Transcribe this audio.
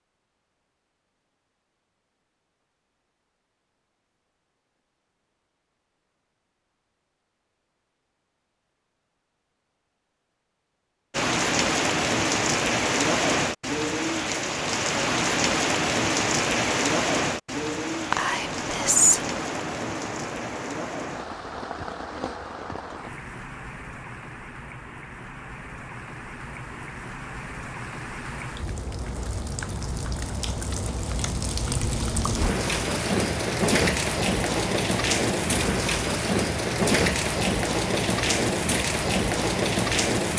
(no speech)